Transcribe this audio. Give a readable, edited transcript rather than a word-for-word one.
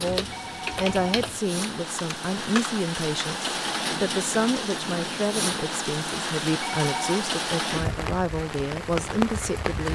hall, and I had seen, with some uneasy impatience, that the sum which my travelling expenses had left unexhausted at my arrival there was imperceptibly